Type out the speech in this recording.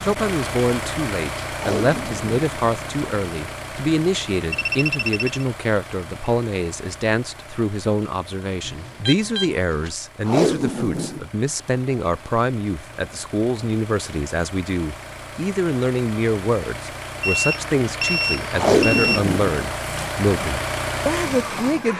Chopin was born too late and left his native hearth too early to be initiated into the original character of the Polonaise as danced through his own observation. These are the errors, and these are the fruits of misspending our prime youth at the schools and universities as we do, either in learning mere words, where such things chiefly as we better unlearn. Milton.